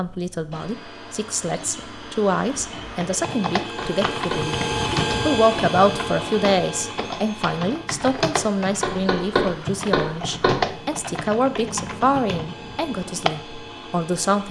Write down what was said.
little body, 6 legs, 2 eyes, and a second beak to get food with. We walk about for a few days, and finally stop on some nice green leaf or juicy orange, and stick our beaks far in, and go to sleep, or do something